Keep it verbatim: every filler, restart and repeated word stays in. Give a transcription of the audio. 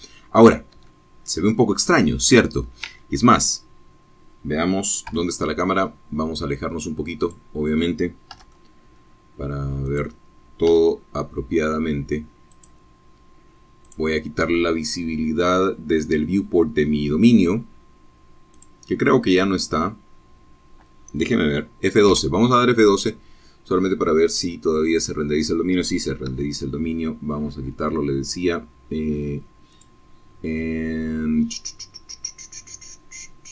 Ahora, se ve un poco extraño, ¿cierto? Es más, veamos dónde está la cámara. Vamos a alejarnos un poquito, obviamente, para ver todo apropiadamente. Voy a quitarle la visibilidad desde el viewport de mi dominio, que creo que ya no está. Déjenme ver, F doce, vamos a dar F doce solamente para ver si todavía se renderiza el dominio. Sí, se renderiza el dominio. Vamos a quitarlo, le decía. Eh, en...